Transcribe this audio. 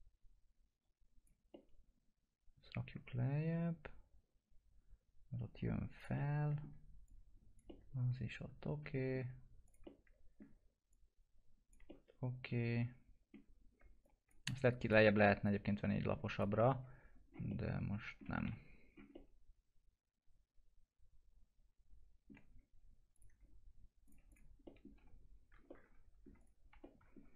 rakjuk lejjebb, mert ott jön fel, az is ott oké. Ezt lehet ki lejjebb lehetne egyébként venni egy laposabbra, de most nem.